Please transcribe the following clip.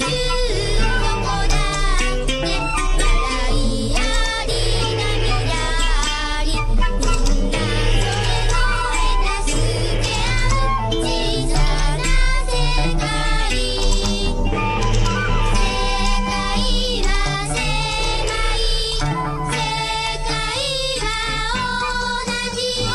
(no speech)